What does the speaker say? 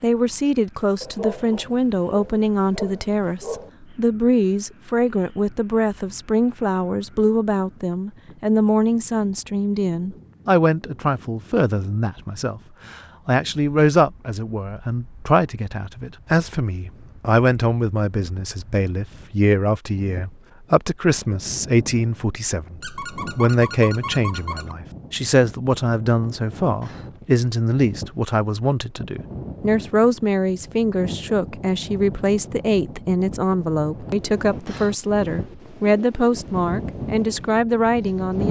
They were seated close to the French window opening onto the terrace. The breeze, fragrant with the breath of spring flowers, blew about them, and the morning sun streamed in. I went a trifle further than that myself. I actually rose up, as it were, and tried to get out of it. As for me, I went on with my business as bailiff year after year, up to Christmas 1847, when there came a change in my life. She says that what I have done so far isn't in the least what I was wanted to do. Nurse Rosemary's fingers shook as she replaced the 8th in its envelope. He took up the first letter, read the postmark, and described the writing on the